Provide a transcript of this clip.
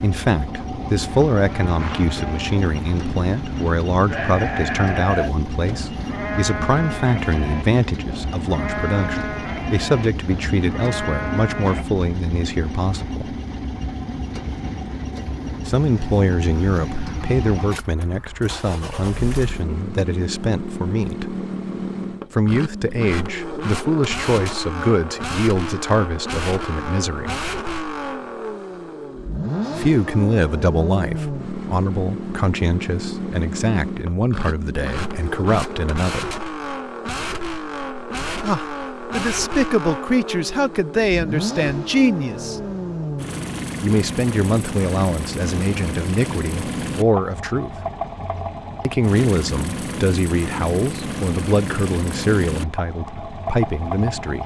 In fact, this fuller economic use of machinery in plant, where a large product is turned out at one place, is a prime factor in the advantages of large production, a subject to be treated elsewhere much more fully than is here possible. Some employers in Europe pay their workmen an extra sum on condition that it is spent for meat. From youth to age, the foolish choice of goods yields its harvest of ultimate misery. Few can live a double life, honorable, conscientious, and exact in one part of the day and corrupt in another. Ah, the despicable creatures, how could they understand genius? You may spend your monthly allowance as an agent of iniquity or of truth. Making realism, does he read Howells or the blood-curdling serial entitled Piping the Mystery?